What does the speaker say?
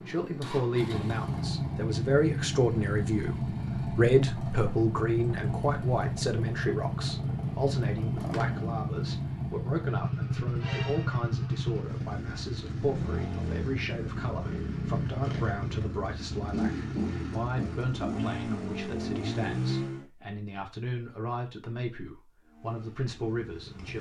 Shortly before leaving the mountains, there was a very extraordinary view. Red, purple, green, and quite white sedimentary rocks, alternating with black lavas, were broken up and thrown into all kinds of disorder by masses of porphyry of every shade of colour, from dark brown to the brightest lilac. The wide, burnt-up plain on which that city stands, and in the afternoon arrived at the Maipu, one of the principal rivers in Chile.